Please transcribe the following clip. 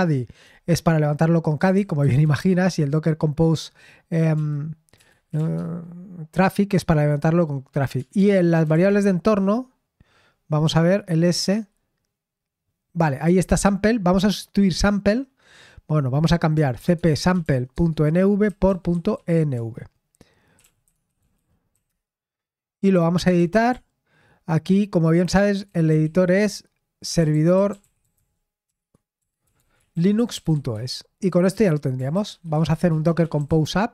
Caddy es para levantarlo con Caddy, como bien imaginas, y el Docker Compose Traffic es para levantarlo con Traffic. Y en las variables de entorno, vamos a ver el S. Vale, ahí está sample. Vamos a sustituir sample. Bueno, vamos a cambiar cpsample.env por .env. Y lo vamos a editar. Aquí, como bien sabes, el editor es servidor linux.es. Y con esto ya lo tendríamos. Vamos a hacer un Docker Compose App.